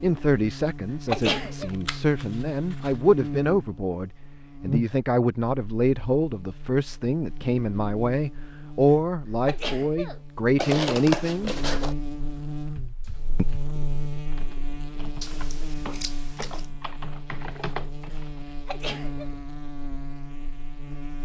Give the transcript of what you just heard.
In 30 seconds, as it seemed certain then, I would have been overboard. And do you think I would not have laid hold of the first thing that came in my way? Oar, life buoy, grating, anything?